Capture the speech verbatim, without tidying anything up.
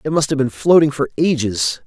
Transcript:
It must have been floating for ages.